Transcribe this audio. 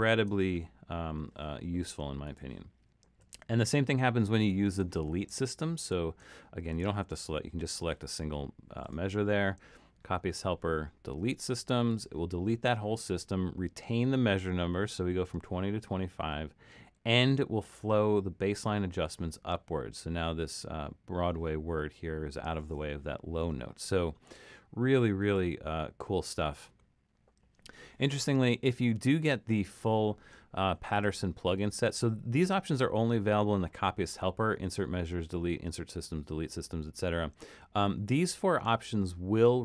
incredibly useful in my opinion. And the same thing happens when you use the delete system. So again, you don't have to select, you can just select a single measure there. Copyist helper, delete systems. It will delete that whole system, retain the measure number. So we go from 20 to 25, and it will flow the baseline adjustments upwards. So now this Broadway word here is out of the way of that low note. So really, really cool stuff. Interestingly, if you do get the full Patterson plugin set, so these options are only available in the Copyist helper, insert measures, delete, insert systems, delete systems, etc. These 4 options will